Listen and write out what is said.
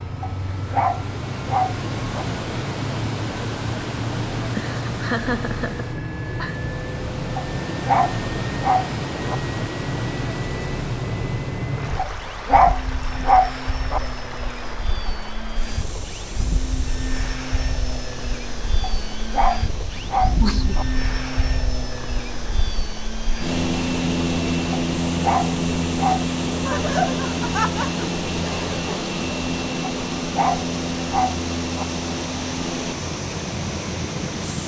(no speech)